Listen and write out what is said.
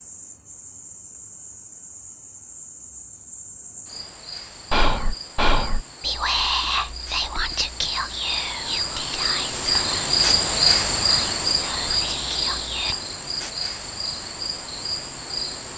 Beware, they want to kill you. You will die slowly. They want to kill you.